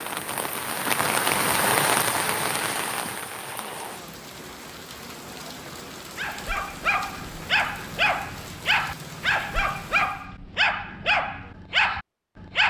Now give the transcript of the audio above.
(no speech)